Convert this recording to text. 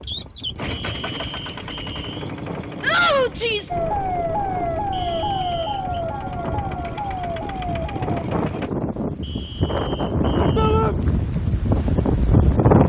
Oh, jeez!